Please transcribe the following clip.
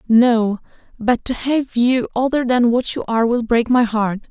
No, but to have you other than what you are will break my heart.